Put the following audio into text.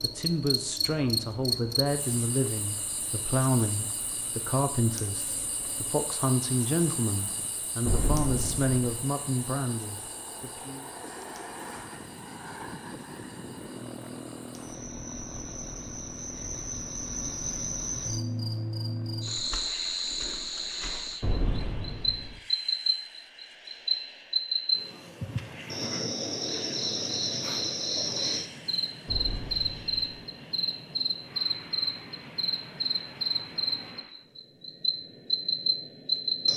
The timbers strain to hold the dead and the living, the ploughmen, the carpenters, the fox-hunting gentlemen, and the farmers smelling of mutton brandy.